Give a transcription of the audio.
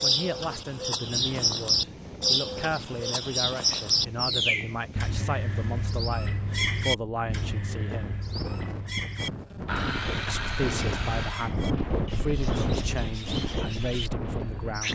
When he at last entered the Nemean wood, he looked carefully in every direction in order that he might catch sight of the monster lion before the lion should see him. He grasped Theseus by the handle, freed him from his chains, and raised him from the ground.